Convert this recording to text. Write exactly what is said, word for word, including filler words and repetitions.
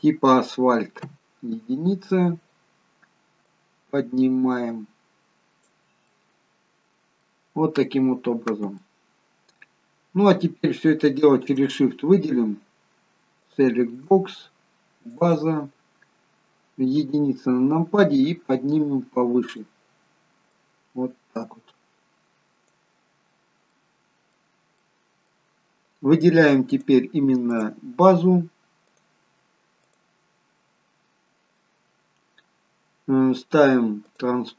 типа асфальт единица. Поднимаем. Вот таким вот образом. Ну а теперь все это дело через Shift выделим. Select Box, база, единица на нампаде и поднимем повыше. Вот так вот. Выделяем теперь именно базу. Ставим транспорт.